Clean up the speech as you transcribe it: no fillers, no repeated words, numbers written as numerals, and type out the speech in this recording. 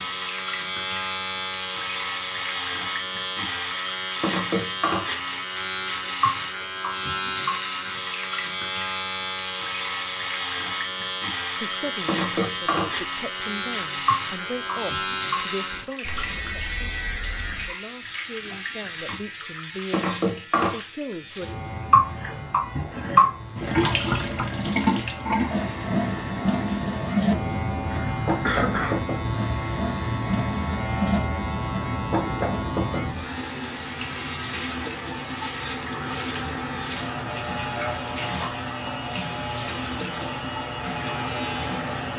He suddenly thought it kept him down and went off to the astonishing expectation of the last peering down at Beecham being fulfilled to a